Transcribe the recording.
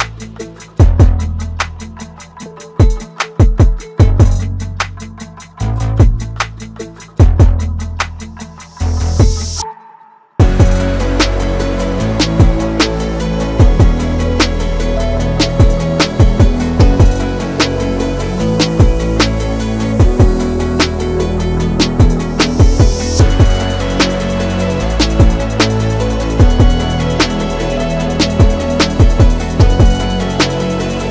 (no speech)